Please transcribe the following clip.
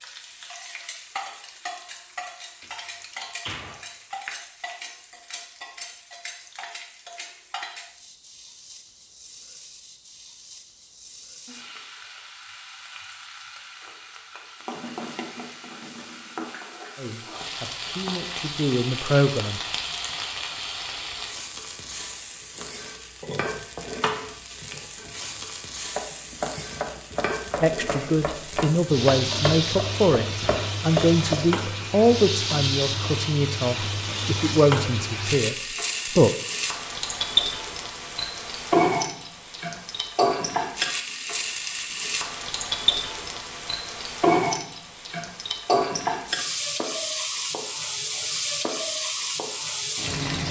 I've too much to do in the programme. Extra good another way to make up for it. I'm going to do all the time you're cutting it off if it won't interfere, but